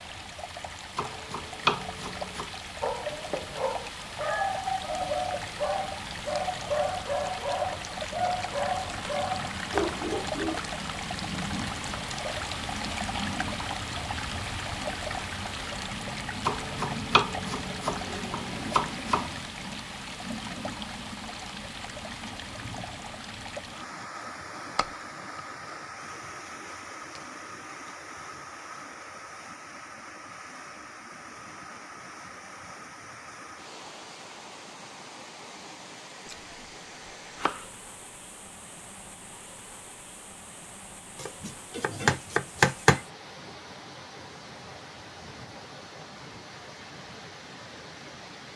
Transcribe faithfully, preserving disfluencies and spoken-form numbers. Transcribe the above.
(no speech)